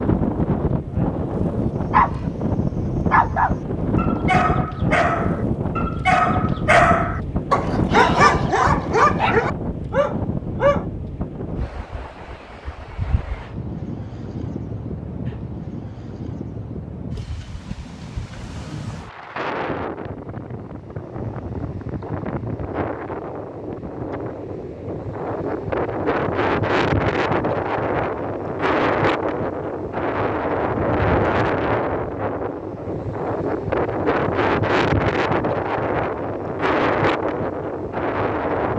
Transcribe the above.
(no speech)